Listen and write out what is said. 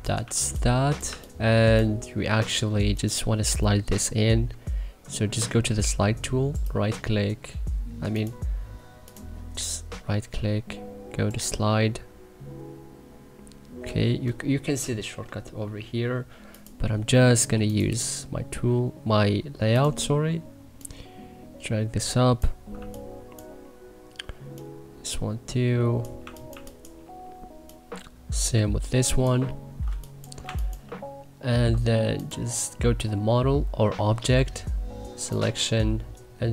That's that. And we actually just want to slide this in. So just go to the slide tool, right click, just right click, go to slide. Okay, you can see the shortcut over here, but I'm just gonna use my layout, sorry. Drag this up, this one too, same with this one, and then just go to the model or object, selection, and